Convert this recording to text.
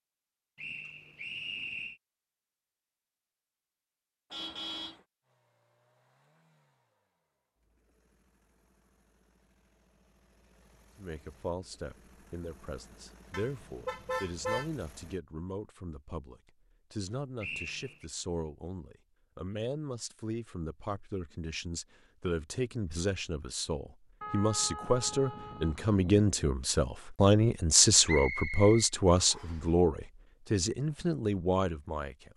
Make a false step in their presence. Therefore, it is not enough to get remote from the public. 'Tis not enough to shift the sorrow only. A man must flee from the popular conditions that have taken possession of his soul. He must sequester and come again to himself. Pliny and Cicero propose to us of glory. 'Tis infinitely wide of my account.